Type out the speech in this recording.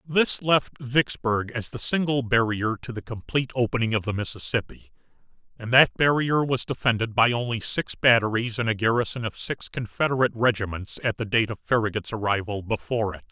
This left Vicksburg as the single barrier to the complete opening of the Mississippi, and that barrier was defended by only 6 batteries and a garrison of 6 Confederate regiments at the date of Farragut's arrival before it.